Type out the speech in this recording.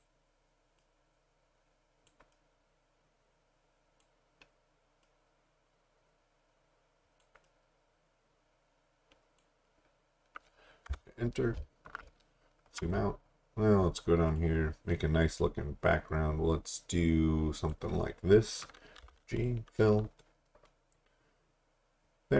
Enter. Zoom out. Well, let's go down here, make a nice looking background. Let's do something like this. G, fill. There.